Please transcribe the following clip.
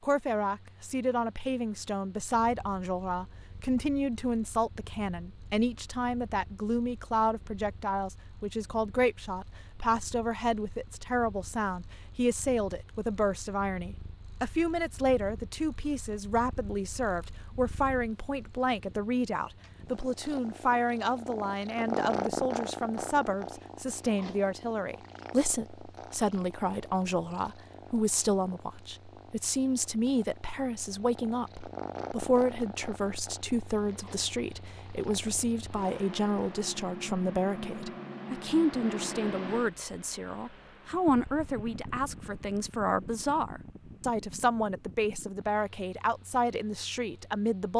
Courfeyrac, seated on a paving stone beside Enjolras, continued to insult the cannon, and each time that gloomy cloud of projectiles, which is called grape-shot, passed overhead with its terrible sound, he assailed it with a burst of irony. A few minutes later, the two pieces, rapidly served, were firing point-blank at the redoubt. The platoon firing of the line and of the soldiers from the suburbs sustained the artillery. "Listen," suddenly cried Enjolras, who was still on the watch. "It seems to me that Paris is waking up." Before it had traversed 2/3 of the street, it was received by a general discharge from the barricade. "I can't understand a word," said Cyril. "How on earth are we to ask for things for our bazaar?" Sight of someone at the base of the barricade, outside in the street, amid the